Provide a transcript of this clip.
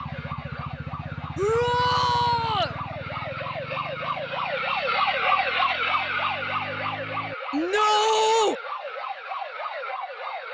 No!